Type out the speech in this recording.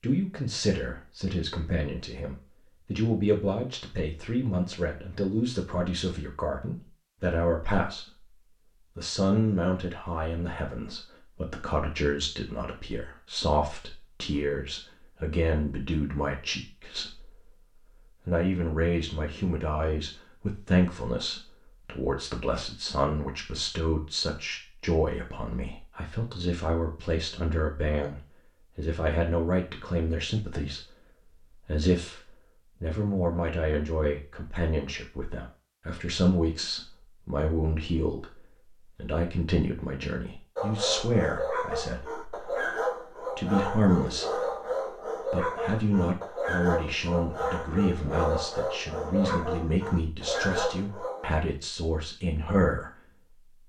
"Do you consider," said his companion to him, "that you will be obliged to pay 3 months' rent, and to lose the produce of your garden?" That hour passed. The sun mounted high in the heavens, but the cottagers did not appear. Soft tears again bedewed my cheeks, and I even raised my humid eyes with thankfulness towards the blessed sun which bestowed such joy upon me. I felt as if I were placed under a ban, as if I had no right to claim their sympathies, as if never more might I enjoy companionship with them. After some weeks my wound healed, and I continued my journey. "You swear," I said, "to be harmless, but have you not already shown a degree of malice that should reasonably make me distrust you? Had its source in her,